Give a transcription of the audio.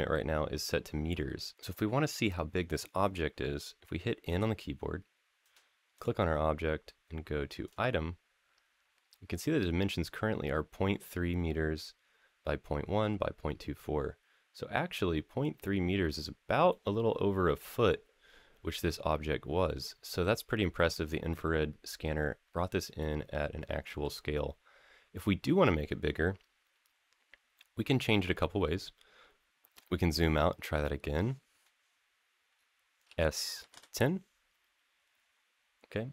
right now is set to meters. So if we want to see how big this object is, if we hit N on the keyboard, click on our object and go to item, you can see the dimensions currently are 0.3 meters by 0.1 by 0.24. So actually 0.3 meters is about a little over a foot, which this object was. So that's pretty impressive. The infrared scanner brought this in at an actual scale. If we do want to make it bigger, we can change it a couple ways. We can zoom out and try that again. S10. Okay,